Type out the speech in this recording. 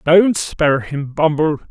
Don't spare him, Bumble.